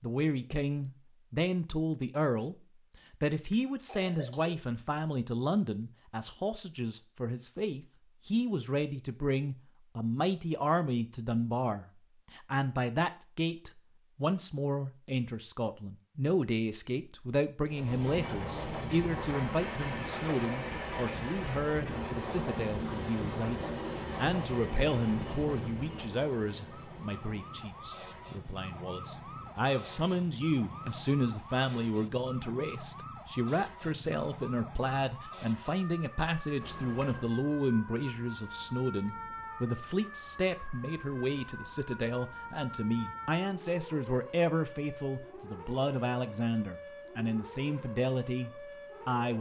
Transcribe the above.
The weary king then told the Earl that if he would send his wife and family to London as hostages for his faith, he was ready to bring a mighty army to Dunbar, and by that gate once more enter Scotland. No day escaped without bringing him letters, either to invite him to Snowdon, or to lead her to the citadel where he resided. "And to repel him before he reaches ours, my brave chiefs," replied Wallace, "I have summoned you." As soon as the family were gone to rest, she wrapped herself in her plaid, and finding a passage through one of the low embrasures of Snowdon, with a fleet step made her way to the citadel and to me. My ancestors were ever faithful to the blood of Alexander, and in the same fidelity I